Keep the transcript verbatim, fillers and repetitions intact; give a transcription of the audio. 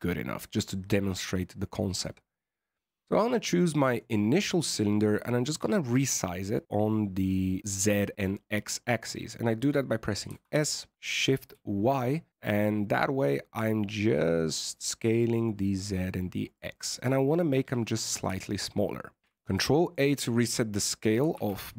good enough just to demonstrate the concept. So I'm going to choose my initial cylinder and I'm just going to resize it on the Z and X axes. And I do that by pressing S, Shift, Y. And that way I'm just scaling the Z and the X. And I want to make them just slightly smaller. Control A to reset the scale of